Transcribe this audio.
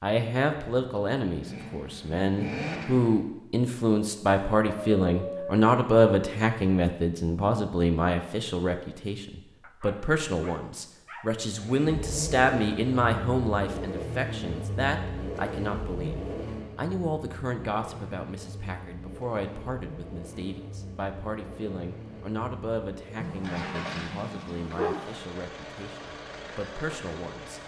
I have political enemies, of course, men who, influenced by party feeling, are not above attacking methods and possibly my official reputation, but personal ones, wretches willing to stab me in my home life and affections, that I cannot believe. I knew all the current gossip about Mrs. Packard before I had parted with Miss Davies. By party feeling, are not above attacking methods and possibly my official reputation, but personal ones,